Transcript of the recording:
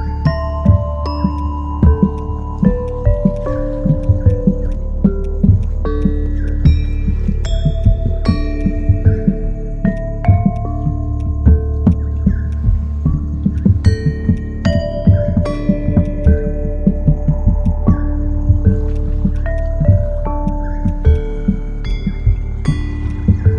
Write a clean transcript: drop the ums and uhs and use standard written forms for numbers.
(no speech)